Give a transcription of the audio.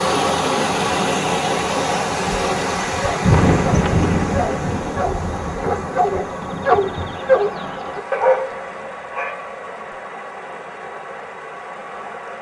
(no speech)